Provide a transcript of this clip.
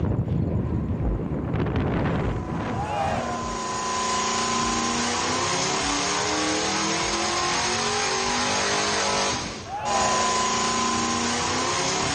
(no speech)